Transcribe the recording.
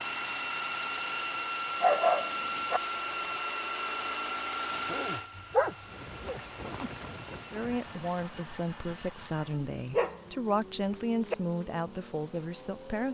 Brilliant warmth of sun-perfect Saturn day to rock gently and smooth out the folds of her silk parasol.